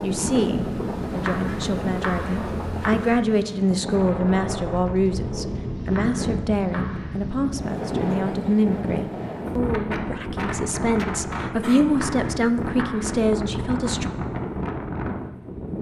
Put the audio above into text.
You see, rejoined Chauvelin dryly, I graduated in the school of a master of all ruses, a master of daring, and a past master in the art of mimicry. Oh, racking suspense. A few more steps down the creaking stairs and she felt a strong